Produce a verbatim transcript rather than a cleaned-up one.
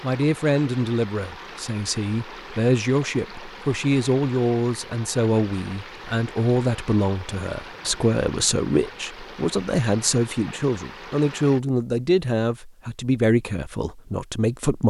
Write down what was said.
"My dear friend and deliverer," says he, "there's your ship, for she is all yours, and so are we, and all that belonged to her." Squire was so rich was that they had so few children, and the children that they did have had to be very careful not to make footmarks